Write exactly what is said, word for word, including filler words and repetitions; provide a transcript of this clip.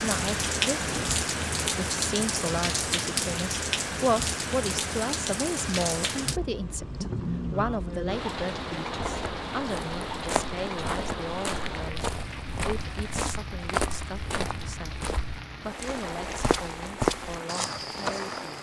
Now, which seems so large to Citrus, was what is to us a very small and pretty insect, one of the ladybird creatures. Underneath the scale lies the orange body, with its sucking lips cut into the sand, but little legs or wings or long hairy feet.